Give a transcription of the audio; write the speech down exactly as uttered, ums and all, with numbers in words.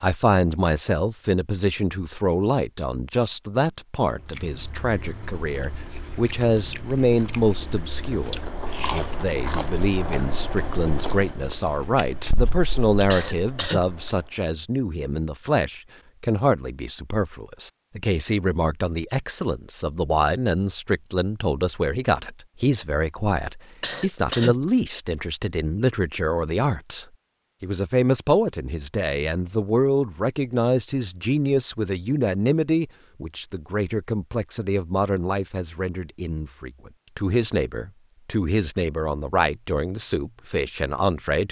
I find myself in a position to throw light on just that part of his tragic career which has remained most obscure. If they who believe in Strickland's greatness are right, the personal narratives of such as knew him in the flesh can hardly be superfluous. Casey remarked on the excellence of the wine, and Strickland told us where he got it. He's very quiet. He's not in the least interested in literature or the arts. He was a famous poet in his day, and the world recognized his genius with a unanimity which the greater complexity of modern life has rendered infrequent. To his neighbor, to his neighbor on the right during the soup, fish, and entree,